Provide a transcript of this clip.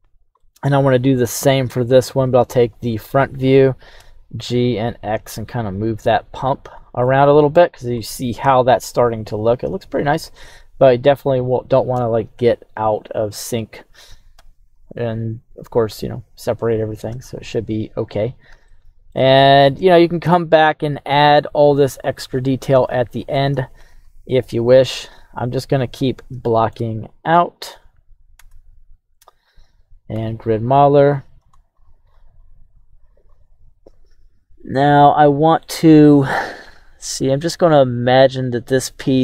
And I want to do the same for this one, but I'll take the front view, G and X, and kind of move that pump around a little bit, because you see how that's starting to look. It looks pretty nice, but I definitely don't want to like get out of sync. And of course, you know, separate everything, so it should be okay. And you know, you can come back and add all this extra detail at the end if you wish. I'm just going to keep blocking out. And grid modeler. Now I want to see, I'm just going to imagine that this piece